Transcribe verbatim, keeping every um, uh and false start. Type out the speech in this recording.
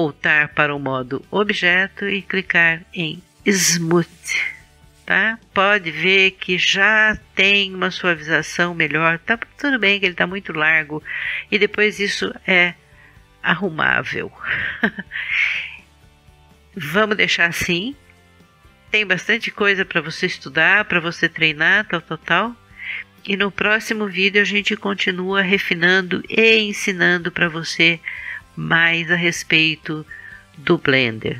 voltar para o modo objeto e clicar em Smooth. Tá? Pode ver que já tem uma suavização melhor. Tá tudo bem que ele está muito largo e depois isso é arrumável. Vamos deixar assim. Tem bastante coisa para você estudar, para você treinar, tal, tal, tal. E no próximo vídeo a gente continua refinando e ensinando para você mais a respeito do Blender.